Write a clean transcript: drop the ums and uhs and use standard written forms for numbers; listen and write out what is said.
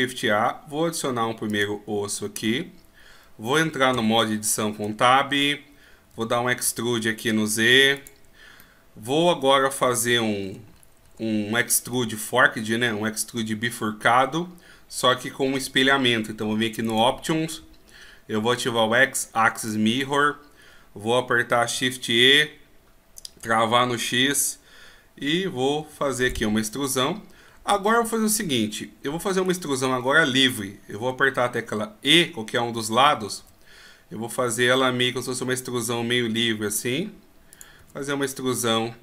Shift A, vou adicionar um primeiro osso aqui, vou entrar no modo edição com Tab, vou dar um Extrude aqui no Z, vou agora fazer um Extrude Forked, né? Um Extrude bifurcado, só que com um espelhamento. Então vou vir aqui no Options, eu vou ativar o X-Axis Mirror, vou apertar Shift E, travar no X e vou fazer aqui uma extrusão. Agora eu vou fazer o seguinte, eu vou fazer uma extrusão agora livre. Eu vou apertar a tecla E, qualquer um dos lados. Eu vou fazer ela meio como se fosse uma extrusão meio livre assim. Fazer uma extrusão